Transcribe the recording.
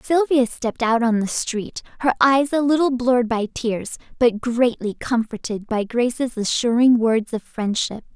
Sylvia stepped out on the street, her eyes a little blurred by tears, but greatly comforted by Grace's assuring words of friendship.